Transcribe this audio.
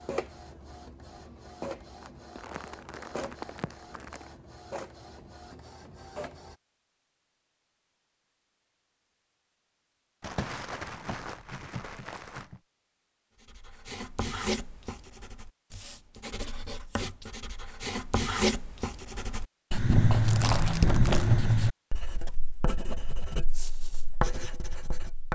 (no speech)